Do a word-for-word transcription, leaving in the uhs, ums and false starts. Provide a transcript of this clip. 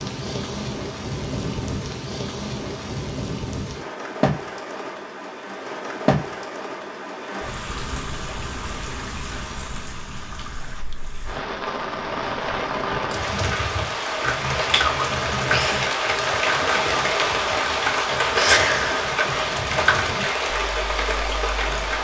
(no speech)